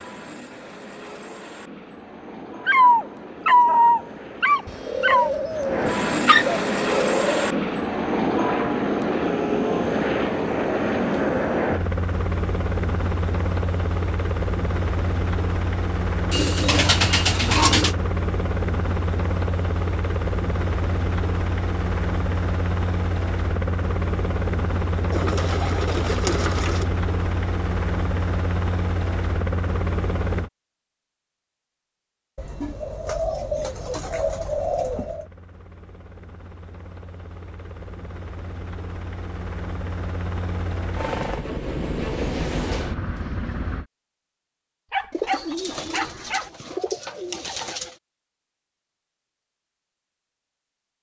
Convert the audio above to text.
(no speech)